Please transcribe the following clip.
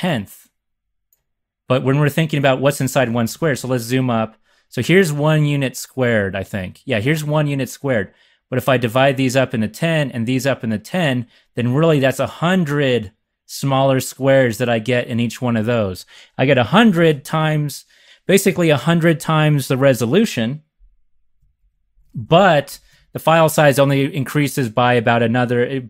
1/10. But when we're thinking about what's inside 1 squared, so let's zoom up. So here's 1 unit squared, I think. Yeah, here's 1 unit squared. But if I divide these up into 10 and these up into 10, then really that's 100 smaller squares that I get in each one of those. I get 100 times, basically 100 times the resolution, but the file size only increases by about another,